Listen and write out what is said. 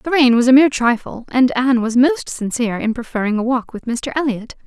The rain was a mere trifle, and Anne was most sincere in preferring a walk with Mr. Elliot.